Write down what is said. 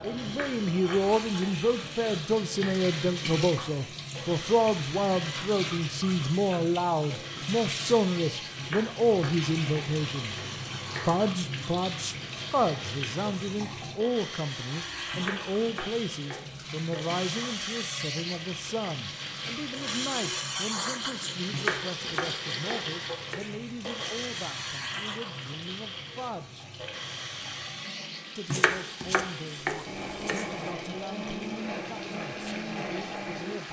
In vain he roared and invoked fair Dulcinea del Toboso, for Throg's wild throating seems more loud, more sonorous than all his invocations. Fudge, fudge, fudge resounded in all companies and in all places, from the rising until the setting of the sun, and even at night, when gentle sleep refreshed the restive mortals, the ladies of all that country were dreaming of fudge. City was formed, tempted by Talantine and Bacchus, and the great city of